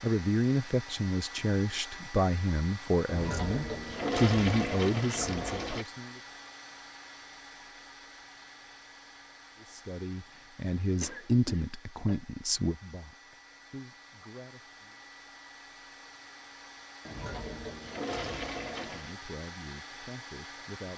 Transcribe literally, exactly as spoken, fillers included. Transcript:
A revering affection was cherished by him for Alexander, to whom he owed his sense of personal his study and his intimate acquaintance with Bach. His gratitude twelve years practice without